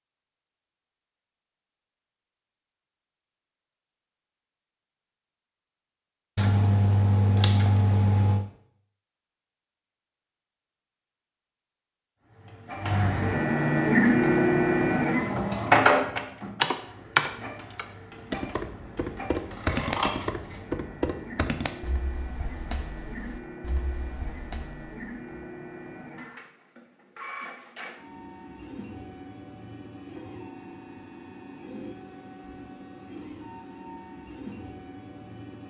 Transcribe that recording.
(no speech)